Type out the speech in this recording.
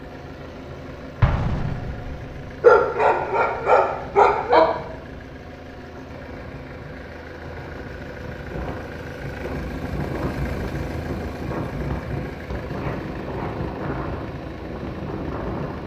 (no speech)